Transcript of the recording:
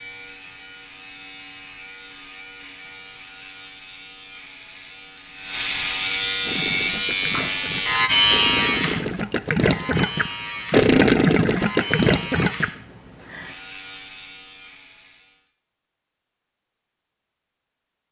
(no speech)